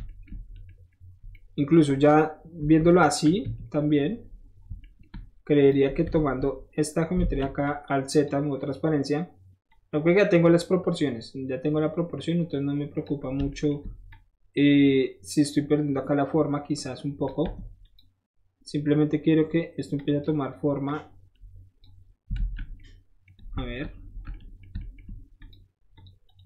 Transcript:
Incluso ya viéndolo así también, creería que tomando esta geometría acá al Z, modo transparencia, lo que ya tengo las proporciones, ya tengo la proporción, entonces no me preocupa mucho si estoy perdiendo acá la forma, quizás un poco. Simplemente quiero que esto empiece a tomar forma. A ver.